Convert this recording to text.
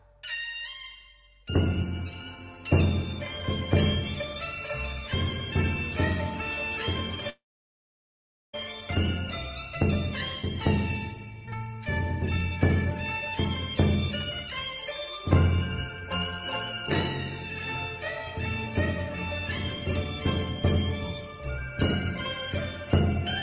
(no speech)